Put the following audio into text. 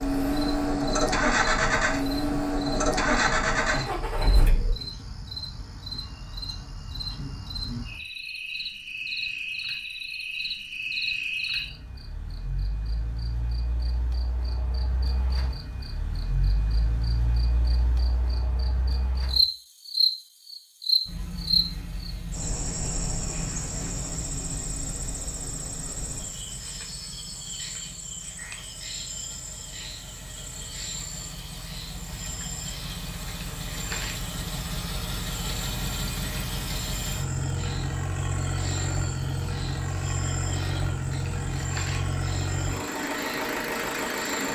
(no speech)